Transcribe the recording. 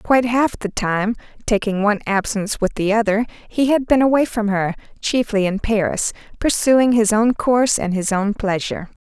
Quite half the time, taking one absence with the other, he had been away from her, chiefly in Paris, pursuing his own course and his own pleasure.